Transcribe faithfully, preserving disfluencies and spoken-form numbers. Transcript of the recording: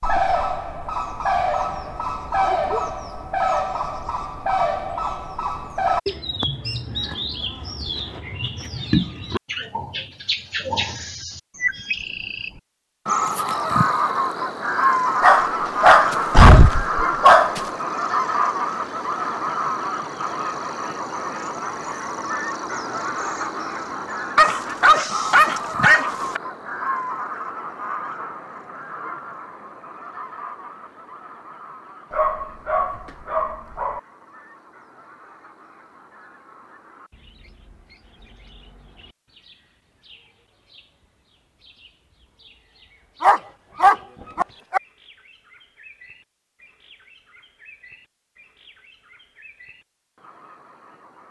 (no speech)